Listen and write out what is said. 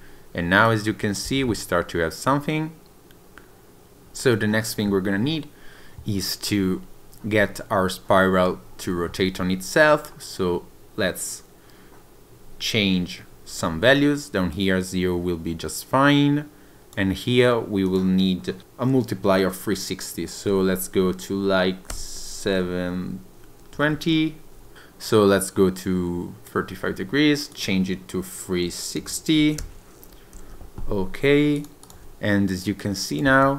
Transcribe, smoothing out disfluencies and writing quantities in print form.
And now, as you can see, we start to have something. So the next thing we're going to need is to get our spiral to rotate on itself. So let's change some values. Down here 0 will be just fine, and here we will need a multiplier of 360. So let's go to like 720. So let's go to 35 degrees, change it to 360. Okay, and as you can see now,